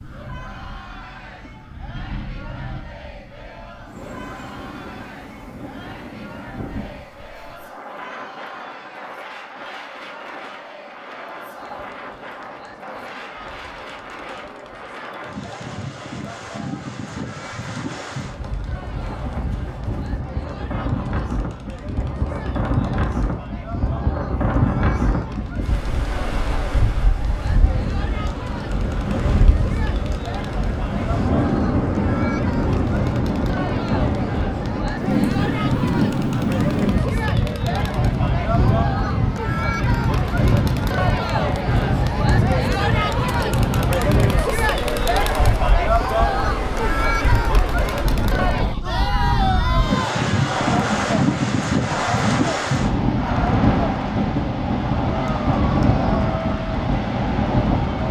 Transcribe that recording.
(no speech)